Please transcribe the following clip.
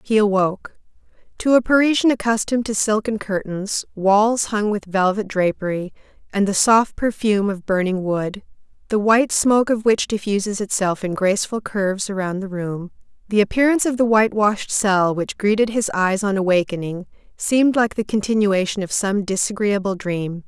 He awoke. To a Parisian accustomed to silken curtains, walls hung with velvet drapery, and the soft perfume of burning wood, the white smoke of which diffuses itself in graceful curves around the room, the appearance of the whitewashed cell which greeted his eyes on awakening seemed like the continuation of some disagreeable dream.